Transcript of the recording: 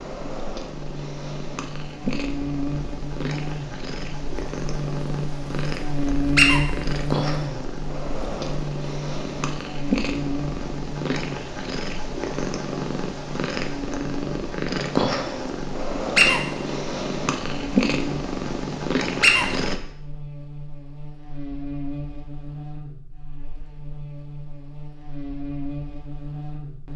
(no speech)